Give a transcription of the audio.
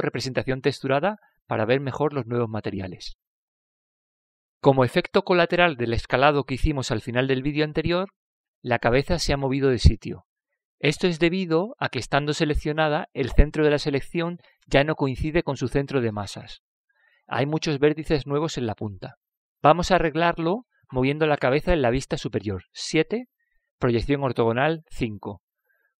representación texturada para ver mejor los nuevos materiales. Como efecto colateral del escalado que hicimos al final del vídeo anterior, la cabeza se ha movido de sitio. Esto es debido a que estando seleccionada, el centro de la selección ya no coincide con su centro de masas. Hay muchos vértices nuevos en la punta. Vamos a arreglarlo moviendo la cabeza en la vista superior 7, proyección ortogonal 5.